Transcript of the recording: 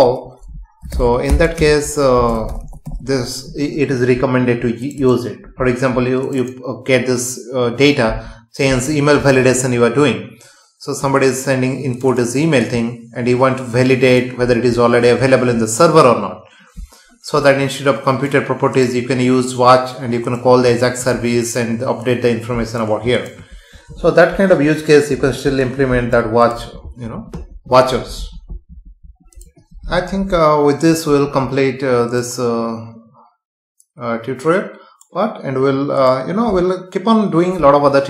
So in that case, it is recommended to use it. For example, you get this data, since email validation you are doing. So somebody is sending input this email thing and you want to validate whether it is already available in the server or not. So that instead of computer properties, you can use watch and you can call the Ajax service and update the information about here. So that kind of use case you can still implement that watch, watchers. I think with this we'll complete this tutorial part, and we'll keep on doing a lot of other